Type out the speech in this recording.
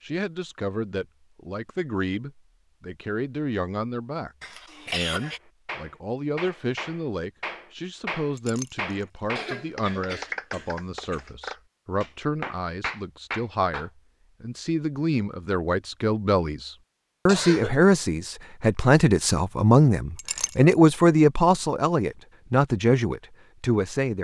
She had discovered that, like the grebe, they carried their young on their back, and, like all the other fish in the lake, she supposed them to be a part of the unrest up on the surface. Her upturned eyes looked still higher, and see the gleam of their white-scaled bellies. Heresy of heresies had planted itself among them, and it was for the Apostle Eliot, not the Jesuit, to essay their